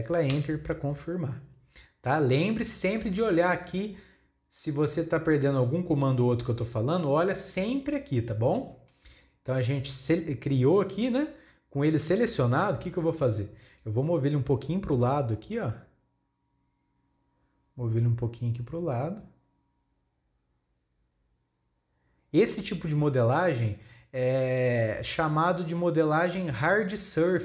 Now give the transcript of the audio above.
tecla Enter para confirmar. Tá? Lembre-se sempre de olhar aqui, se você está perdendo algum comando ou outro que eu estou falando, olha sempre aqui, tá bom? Então a gente criou aqui, né? Com ele selecionado, o que eu vou fazer? Eu vou mover ele um pouquinho para o lado aqui, ó. Mover ele um pouquinho aqui para o lado. Esse tipo de modelagem é chamado de modelagem hard surface.